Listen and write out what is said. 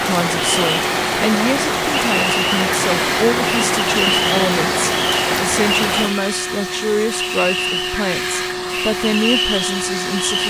kinds of soil, and yet it contains within itself all the constituent elements essential to a most luxurious growth of plants, but their mere presence is insufficient